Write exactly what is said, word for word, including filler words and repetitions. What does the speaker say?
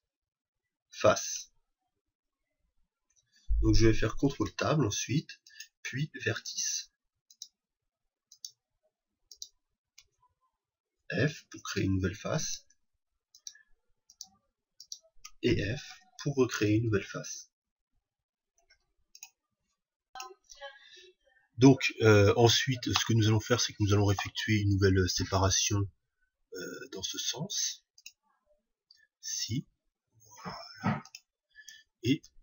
face. Donc je vais faire contrôle table ensuite, puis vertice. F pour créer une nouvelle face. Et F pour recréer une nouvelle face. Donc euh, ensuite, ce que nous allons faire, c'est que nous allons effectuer une nouvelle séparation euh, dans ce sens. Ci, voilà. Et